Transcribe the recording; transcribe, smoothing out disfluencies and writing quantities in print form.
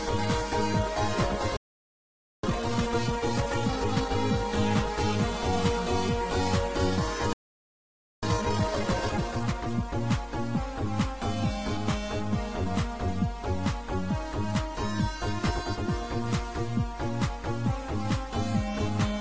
(no speech)